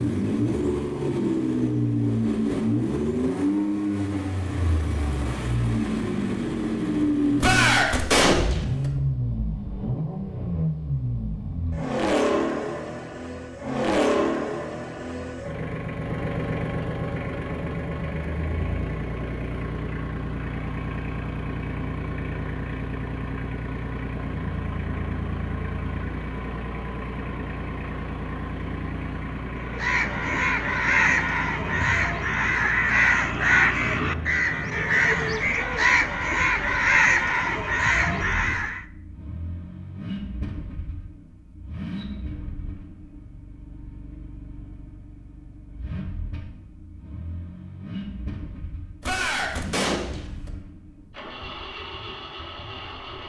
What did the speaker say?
(no speech)